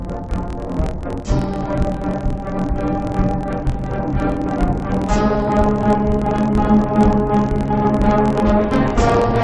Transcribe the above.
(no speech)